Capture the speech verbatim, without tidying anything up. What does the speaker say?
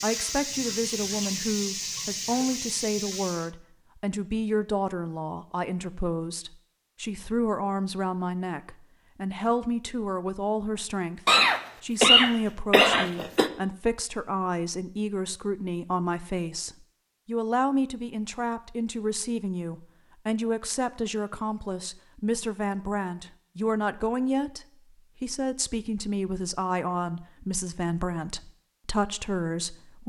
I expect you to visit a woman who has only to say the word, and to be your daughter-in-law, I interposed. She threw her arms round my neck, and held me to her with all her strength. She suddenly approached me, and fixed her eyes in eager scrutiny on my face. You allow me to be entrapped into receiving you, and you accept as your accomplice Mister Van Brandt. You are not going yet? He said, speaking to me with his eye on Missus Van Brandt. Touched hers,